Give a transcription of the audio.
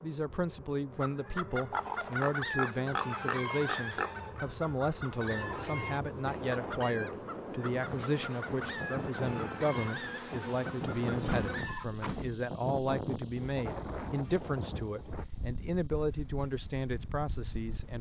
These are principally when the people, in order to advance in civilization, have some lesson to learn, some habit not yet acquired, to the acquisition of which representative government is likely to be an impediment, is at all likely to be made, indifference to it, and inability to understand its processes and